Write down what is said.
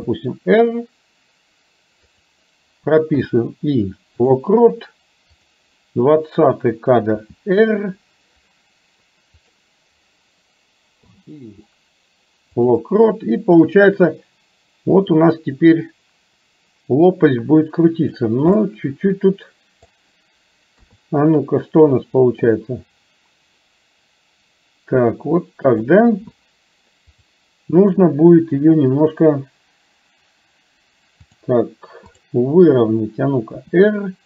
допустим, n, прописываем и локрот, 20 кадр r, и локрот, и получается, вот у нас теперь лопасть будет крутиться, но чуть-чуть тут, а ну-ка, что у нас получается? Так, вот так, да? Нужно будет ее немножко так выровнять. А ну-ка, R,